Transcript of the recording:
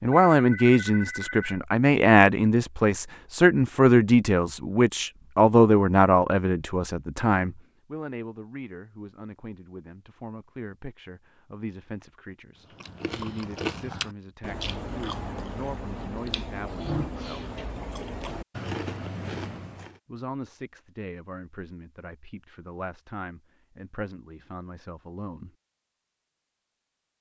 And while I'm engaged in this description, I may add in this place certain further details which, although they were not all evident to us at the time, will enable the reader who is unacquainted with them to form a clearer picture of these offensive creatures. He would neither desist from his attacks on the food, nor from his noisy babbling to himself. It was on the 6th day of our imprisonment that I peeped for the last time, and presently found myself alone.